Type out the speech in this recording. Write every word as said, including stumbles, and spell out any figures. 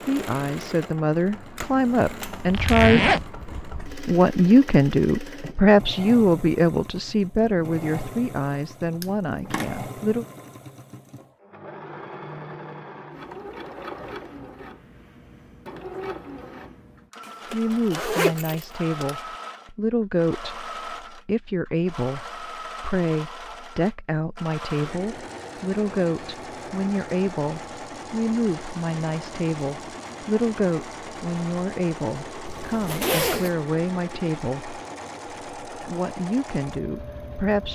"Three Eyes," said the mother, "climb up and try what you can do. Perhaps you will be able to see better with your three eyes than One Eye can." Little "Remove from a nice table." Little Goat, "If you're able, pray deck out my table." Little Goat, "When you're able, remove my nice table." Little Goat, "When you're able, come and clear away my table." What you can do, perhaps